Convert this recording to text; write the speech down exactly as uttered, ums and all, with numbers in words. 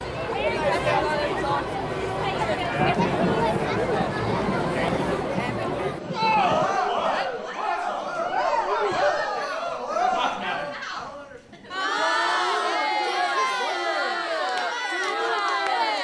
(no speech)